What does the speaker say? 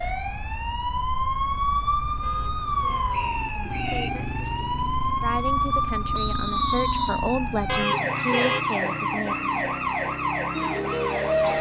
Favorite pursuit. Riding through the country on a search for old legends or curious tales of the neighborhood.